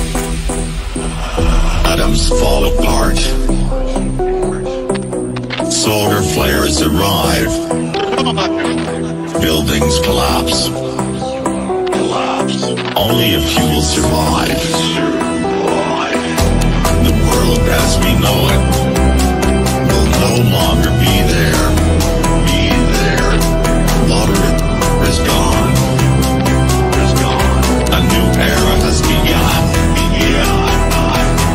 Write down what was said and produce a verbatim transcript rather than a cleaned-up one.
Atoms fall apart. Solar flares arrive. Buildings collapse. Only a few will survive. The world as we know it will no longer be there. Be there. Water is gone. Is gone. A new era has begun.